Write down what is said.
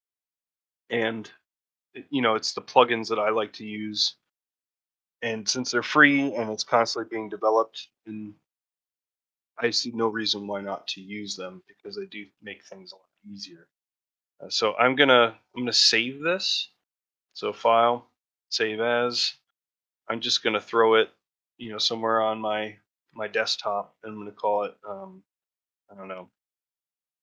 and it's the plugins that I like to use. And since they're free and it's constantly being developed, and I see no reason why not to use them, because they do make things a lot easier. So I'm gonna save this. So File, Save As. I'm just gonna throw it, somewhere on my desktop, and I'm gonna call it I don't know,